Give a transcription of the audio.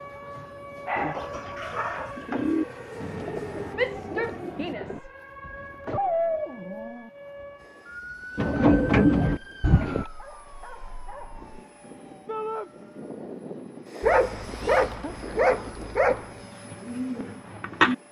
Mr. Penis. Philip!